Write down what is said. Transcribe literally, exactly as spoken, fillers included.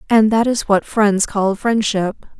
And that is what friends call friendship.